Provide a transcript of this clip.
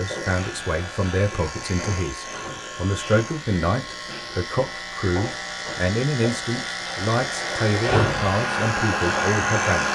found its way from their pockets into his. On the stroke of midnight, the cock crew, and in an instant, lights, table, cards and people all had vanished.